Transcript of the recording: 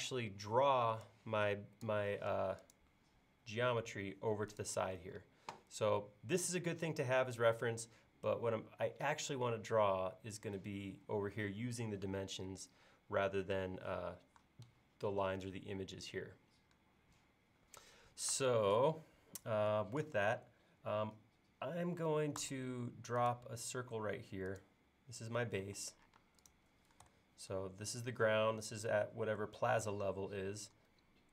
actually draw my geometry over to the side here. So this is a good thing to have as reference, but what I actually want to draw is going to be over here using the dimensions rather than the lines or the images here. So with that, I'm going to drop a circle right here. This is my base. So this is the ground, this is at whatever plaza level is.